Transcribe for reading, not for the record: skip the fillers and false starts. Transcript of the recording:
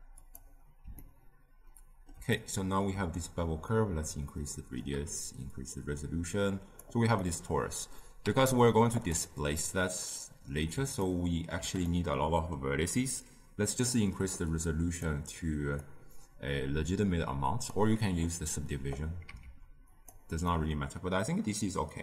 Okay, so now we have this bevel curve. Let's increase the radius, increase the resolution. So we have this torus. Because we're going to displace that later, so we actually need a lot of vertices. Let's just increase the resolution to a legitimate amount, or you can use the subdivision. Does not really matter, but I think this is okay.